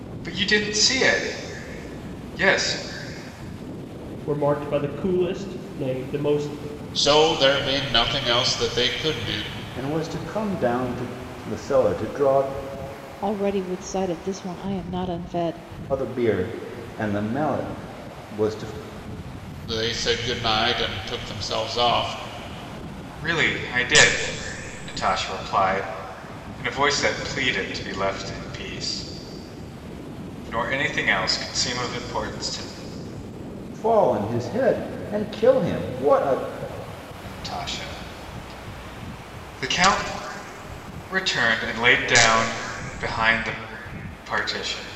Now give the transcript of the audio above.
But you didn't see it. Yes. We're marked by the coolest, nay, the most... So there being nothing else that they could do, and was to come down to the cellar to draw... Already with sight of this one I am not unfed. Other beer, and the mallet was to... They said goodnight and took themselves off. Really, I did, Natasha replied, in a voice that pleaded to be left in peace. Nor anything else could seem of importance to me. Fall on his head and kill him. What a... Natasha. The Count returned and laid down behind the partition.